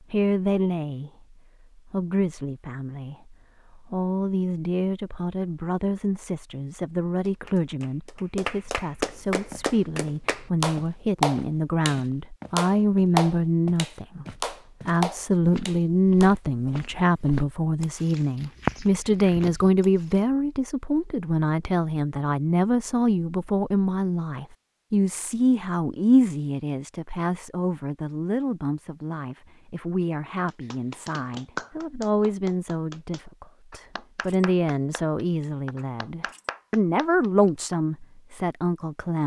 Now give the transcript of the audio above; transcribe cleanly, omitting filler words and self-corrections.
Here they lay, a grisly family, all these dear departed brothers and sisters of the ruddy clergyman who did his task so speedily when they were hidden in the ground. I remember nothing, absolutely nothing which happened before this evening. Mr. Dane is going to be very disappointed when I tell him that I never saw you before in my life. You see how easy it is to pass over the little bumps of life if we are happy inside. Philip has always been so difficult, but in the end so easily led. Never lonesome, said Uncle Clem.